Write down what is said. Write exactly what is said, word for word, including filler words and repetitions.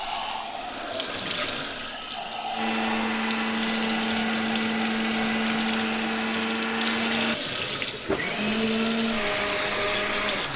(no speech)